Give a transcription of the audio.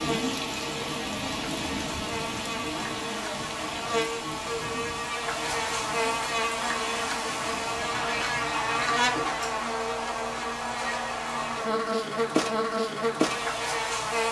(no speech)